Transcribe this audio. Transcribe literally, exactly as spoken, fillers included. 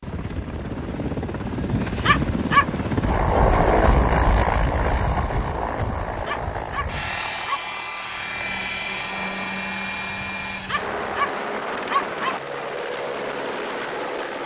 (no speech)